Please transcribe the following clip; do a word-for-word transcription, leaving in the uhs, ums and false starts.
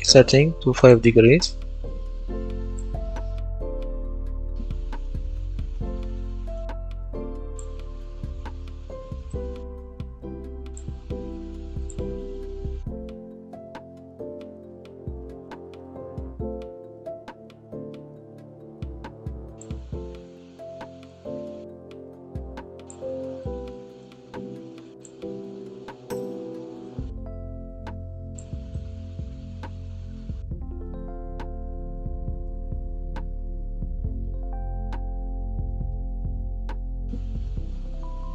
setting to five degrees.